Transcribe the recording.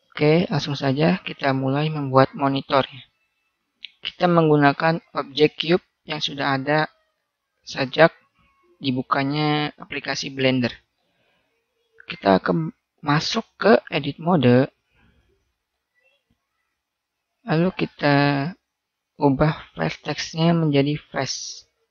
Oke, langsung saja kita mulai membuat monitornya. Kita menggunakan objek cube yang sudah ada sejak dibukanya aplikasi Blender. Kita akan masuk ke edit mode. Lalu kita ubah face text-nya menjadi face.